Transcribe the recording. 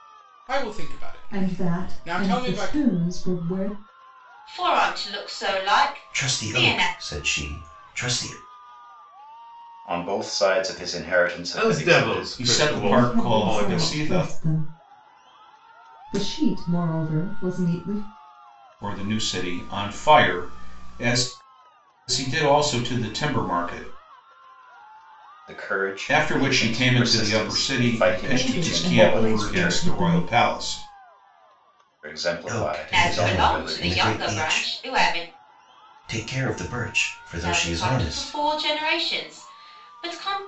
I will think about it. And that, now and tell me the spoons were worth... For I'm to look so like... Trust the oak, said she. Trust the... On both sides of his inheritance... Those devils, he set the park called Mogadiscio. The sheet, moreover, was neatly... or the new city, on fire, as he did also to the timber market. The courage... After which he came into the upper city and pitched his camp over against the royal palace. Exemplified. As belong to the younger branch, who having... Take care of the birch, for though she is honest. For 4 generations, but come...